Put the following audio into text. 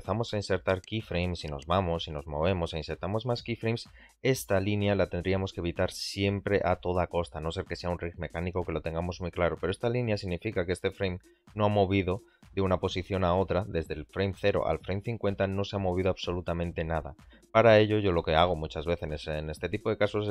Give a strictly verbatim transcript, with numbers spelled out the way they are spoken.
empezamos a insertar keyframes y nos vamos y nos movemos e insertamos más keyframes, esta línea la tendríamos que evitar siempre a toda costa, a no ser que sea un rig mecánico que lo tengamos muy claro. Pero esta línea significa que este frame no ha movido de una posición a otra, desde el frame cero al frame cincuenta no se ha movido absolutamente nada. Para ello yo lo que hago muchas veces en este tipo de casos